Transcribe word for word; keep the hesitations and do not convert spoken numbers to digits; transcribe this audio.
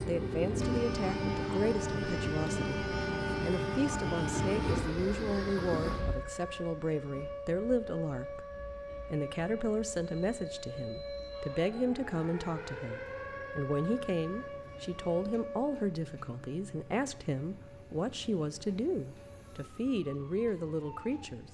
They advance to the attack with the greatest impetuosity, and a feast upon snake is the usual reward of exceptional bravery. There lived a lark, and the caterpillar sent a message to him to beg him to come and talk to her. And when he came, she told him all her difficulties and asked him what she was to do to feed and rear the little creatures.